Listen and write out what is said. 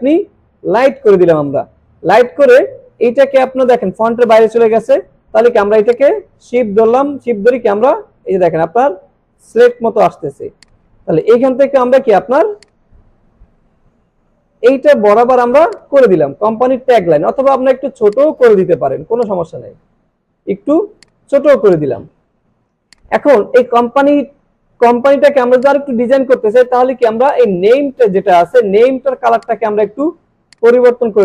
আপনি লাইট করে দিলাম, আমরা লাইট করে এইটাকে আপনি দেখেন ফন্টের বাইরে চলে গেছে, তাহলে কি আমরা এটাকে শিফট ধরলাম, শিফট ধরে কি আমরা এই যে দেখেন আপনার সিলেক্ট মতো আসতেছে। তাহলে এইখান থেকে আমরা কি আপনার এইটা বরাবর আমরা করে দিলাম কোম্পানির ট্যাগ লাইন, অথবা আপনি একটু ছোটও করে দিতে পারেন, কোনো সমস্যা নেই, একটু ছোটও করে দিলাম। এখন এই কোম্পানিটাকে আমরা যদি একটু ডিজাইন করতে চাই, তাহলে কি আমরা এই নেমটা যেটা আছে নেমটার কালারটাকে আমরা একটু পরিবর্তন করে